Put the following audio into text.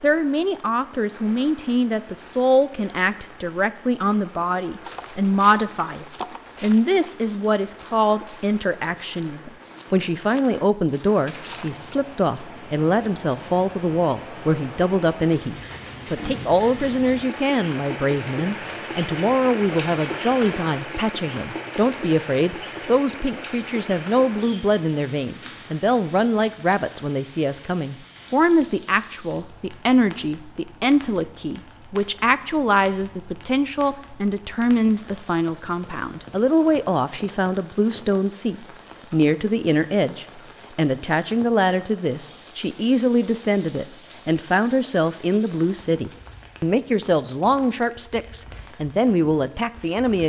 There are many authors who maintain that the soul can act directly on the body and modify it, and this is what is called interactionism. When she finally opened the door, he slipped off and let himself fall to the wall, where he doubled up in a heap. "But take all the prisoners you can, my brave men, and tomorrow we will have a jolly time patching them. Don't be afraid. Those pink creatures have no blue blood in their veins, and they'll run like rabbits when they see us coming." Form is the actual, the energy, the entelechy, which actualizes the potential and determines the final compound. A little way off she found a blue stone seat, near to the inner edge, and attaching the ladder to this, she easily descended it, and found herself in the blue city. "Make yourselves long sharp sticks, and then we will attack the enemy